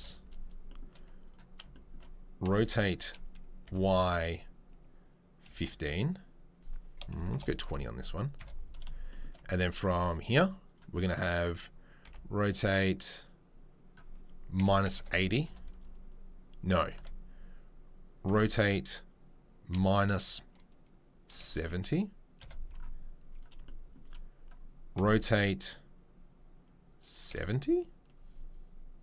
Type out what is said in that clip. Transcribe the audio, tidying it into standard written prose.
Rotate Y 15. Let's go 20 on this one. And then from here, we're going to have rotate minus 80. No. Rotate minus 70. Rotate 70.